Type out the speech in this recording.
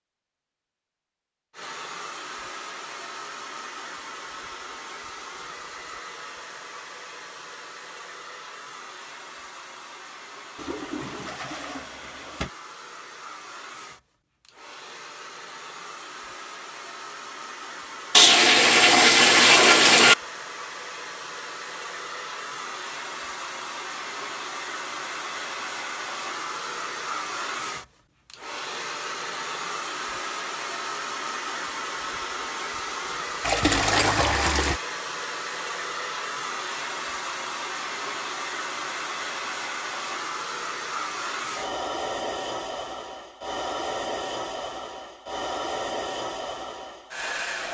(no speech)